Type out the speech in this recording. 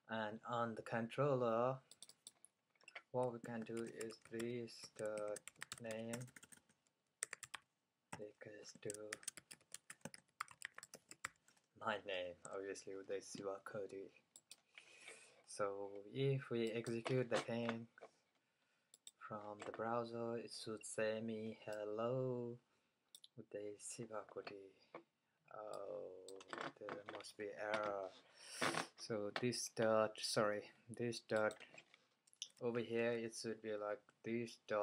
And on the controller, what we can do is restart name equals to my name, obviously with the Siva Cody. So if we execute the thing from the browser, it should say me hello with the Siva Cody. Oh, there must be error. So this dot over here, it should be like this dot